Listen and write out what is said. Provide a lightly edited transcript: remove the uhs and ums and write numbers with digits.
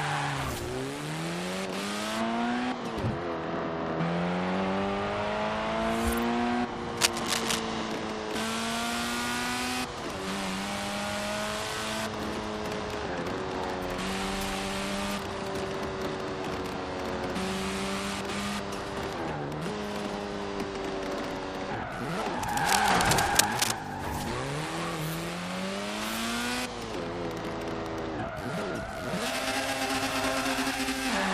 (no speech)